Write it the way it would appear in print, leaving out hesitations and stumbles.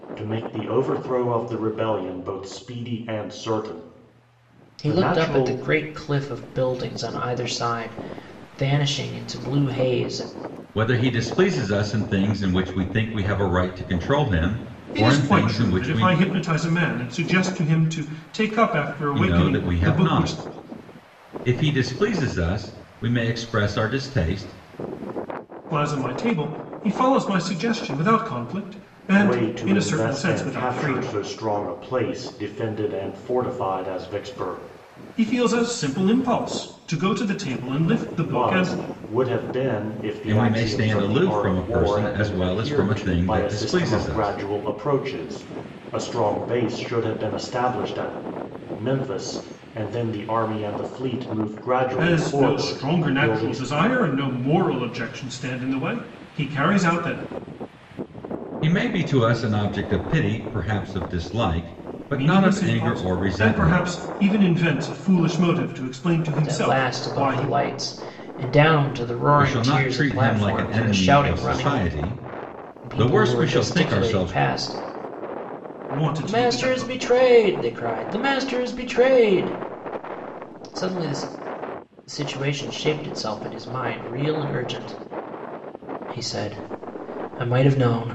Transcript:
to make the overthrow of the rebellion both speedy and certain. He looked up at the great cliff of buildings on either side, vanishing into blue haze. Whether he displeases us in things in which we think we have a right to control him, or in things in which if I hypnotize a man and suggest to him to take up after awakening, that we have not. If he displeases us, we may express our distaste. As on my table, he follows my suggestion without conflict, and in a certain sense without freedom. So strong a place, defended and fortified as Vicksburg. He feels a simple impulse to go to the table and lift the book as would have been if the and we may stand aloof from a person as well as from a thing that displeases us. Gradual approaches. A strong base should have been established at Memphis, and then the army and the fleet moved gradually forward. As no stronger natural desire and no moral objection stand in the way, he carries out that. He may be to us an object of pity, perhaps of dislike, but not of anger or resentment. And perhaps even invents a foolish motive to explain to himself why he lights, and down to the roaring tears of platforms and the shouting running. The worse we shall think ourselves past. The master is betrayed, they cried. The master is betrayed. Suddenly this situation shaped itself in his mind, real and urgent. He said, I might have known.